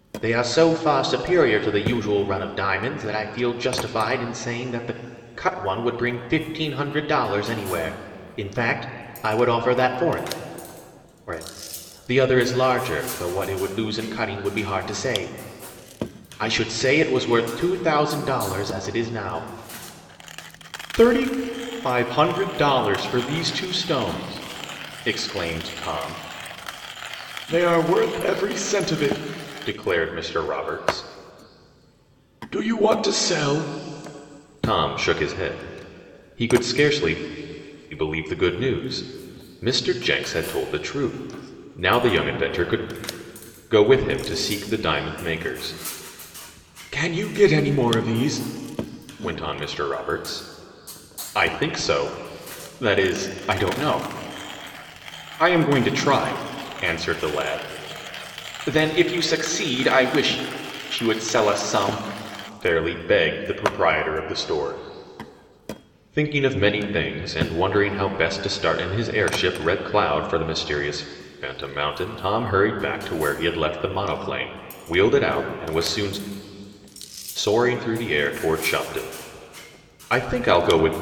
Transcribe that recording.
They are so far superior to the usual run of diamonds that I feel justified in saying that the cut one would bring $1,500 anywhere. In fact, I would offer that for it. Right. The other is larger, but what it would lose in cutting would be hard to say. I should say it was worth $2,000 as it is now. $3,500 for these 2 stones, exclaimed Tom. They are worth every cent of it, declared Mr. Roberts. Do you want to sell? Tom shook his head. He could scarcely believe the good news. Mr. Jenks had told the truth. Now the young inventor could go with him to seek the diamond makers. Can you get any more of these? Went on Mr. Roberts. I think so. That is, I don't know. I am going to try, answered the lad. Then if you succeed, I wish you would sell us some, fairly begged the proprietor of the store. Thinking of many things and wondering how best to start in his airship Red Cloud for the mysterious Phantom Mountain, Tom hurried back to where he had left the monoplane, wheeled it out, and was soon soaring through the air toward Shopton. I think I'll go with